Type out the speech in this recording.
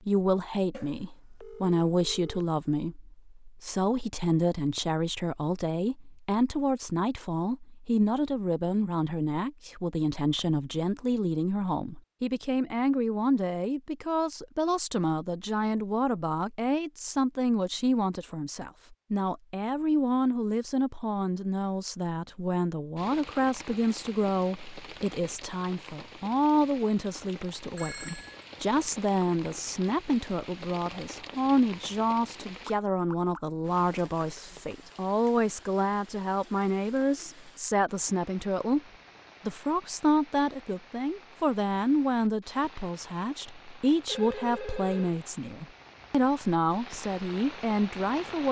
You will hate me when I wish you to love me." So he tended and cherished her all day, and towards nightfall, he knotted a ribbon round her neck with the intention of gently leading her home. He became angry one day because Belostoma, the giant water bug, ate something which he wanted for himself. Now everyone who lives in a pond knows that when the watercress begins to grow, it is time for all the winter sleepers to awaken. Just then, the snapping turtle brought his horny jaws together on one of the larger boy's feet. "Always glad to help my neighbors," said the snapping turtle. The frogs thought that a good thing, for then, when the tadpoles hatched, each would have playmates near. "Get off now," said he, "and drive away